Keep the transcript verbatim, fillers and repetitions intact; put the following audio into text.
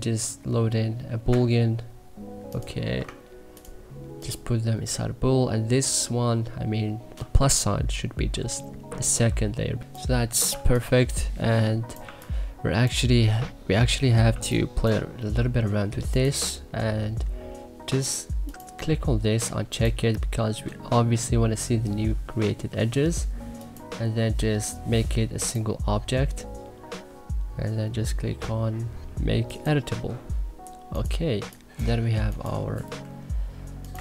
just load in a boolean. Okay, just put them inside a bool, and this one, I mean the plus sign, should be just the second layer. So that's perfect, and we're actually we actually have to play a little bit around with this, and just click on this, uncheck it, because we obviously want to see the new created edges, and then just make it a single object, and then just click on make editable. Okay, then we have our